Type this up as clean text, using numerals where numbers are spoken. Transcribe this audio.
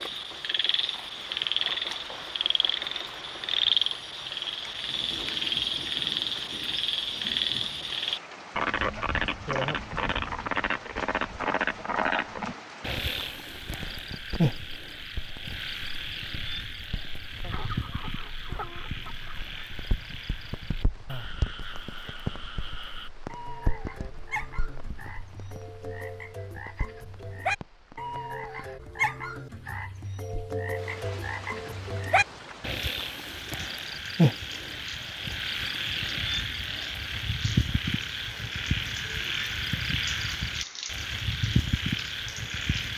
(no speech)